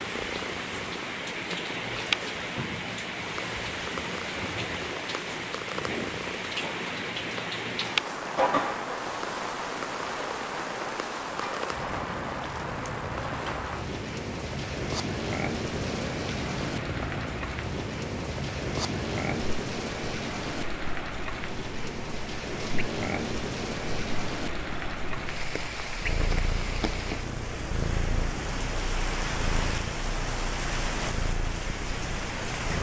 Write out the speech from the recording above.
(no speech)